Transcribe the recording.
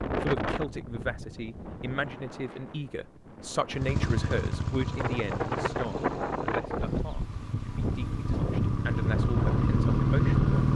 full of Celtic vivacity, imaginative and eager, such a nature as hers would, in the end, starve unless her heart could be deeply touched and unless all her pent-up emotion